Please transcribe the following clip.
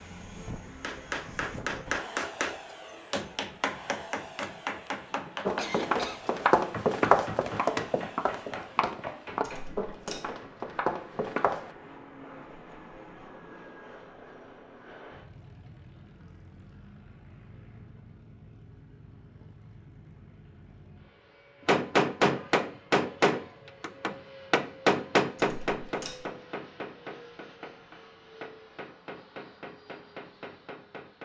(no speech)